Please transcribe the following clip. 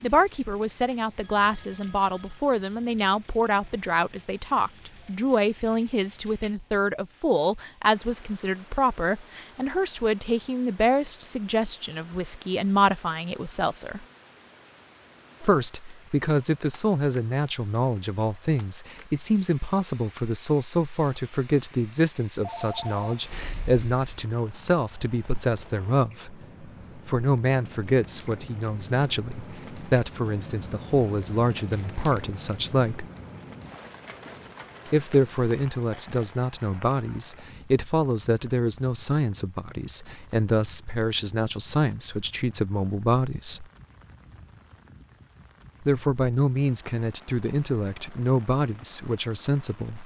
The barkeeper was setting out the glasses and bottle before them, and they now poured out the draught as they talked, Drouet filling his to within a third of full, as was considered proper, and Hurstwood taking the barest suggestion of whisky and modifying it with seltzer. First, because if the soul has a natural knowledge of all things, it seems impossible for the soul so far to forget the existence of such knowledge as not to know itself to be possessed thereof. For no man forgets what he knows naturally, that, for instance, the whole is larger than the part, and such like. If therefore the intellect does not know bodies, it follows that there is no science of bodies, and thus perishes natural science, which treats of mobile bodies. Therefore by no means can it through the intellect know bodies which are sensible,